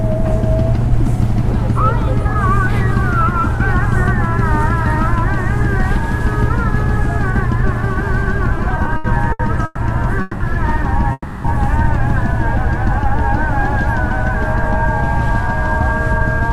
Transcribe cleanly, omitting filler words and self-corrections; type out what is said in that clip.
(no speech)